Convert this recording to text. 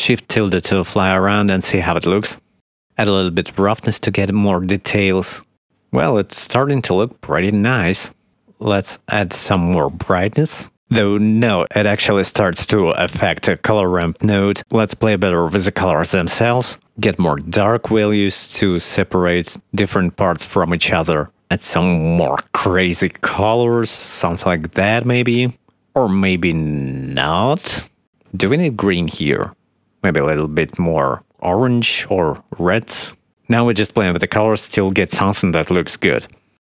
Shift tilde to fly around and see how it looks. Add a little bit of roughness to get more details. Well, it's starting to look pretty nice. Let's add some more brightness. Though no, it actually starts to affect a color ramp node. Let's play better with the colors themselves. Get more dark values to separate different parts from each other. Add some more crazy colors, something like that maybe. Or maybe not. Do we need green here? Maybe a little bit more orange or red. Now we're just playing with the colors, still get something that looks good.